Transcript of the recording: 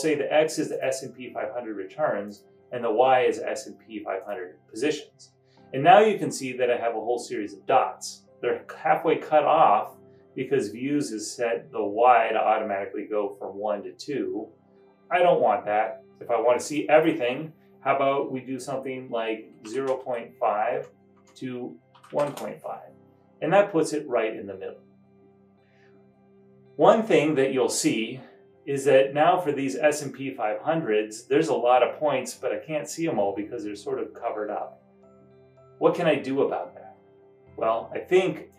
Say the X is the S&P 500 returns and the Y is S&P 500 positions. And now you can see that I have a whole series of dots. They're halfway cut off because views has set the Y to automatically go from 1 to 2. I don't want that. If I want to see everything, how about we do something like 0.5 to 1.5? And that puts it right in the middle. One thing that you'll see is that now for these S&P 500s, there's a lot of points, but I can't see them all because they're sort of covered up. What can I do about that? Well, I think